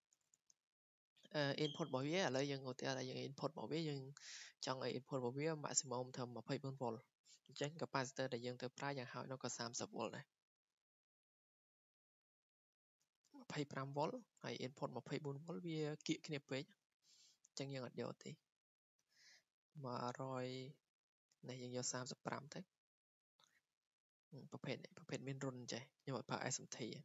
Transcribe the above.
input របស់វាឥឡូវយើងឧទាហរណ៍ថាយើង input របស់វាយើងចង់ឲ្យ input របស់វា maximum ធ្វើ24 volt អញ្ចឹង capacitor ដែលយើងត្រូវប្រើយ៉ាងហោចនោះក៏30 volt ដែរ25 volt ហើយ input 24 volt វាគៀកគ្នាពេកអញ្ចឹងយើងអត់យកទេ100នេះយើងយក35ទៅប្រភេទមានរុនចេះខ្ញុំអត់ប្រើ SMT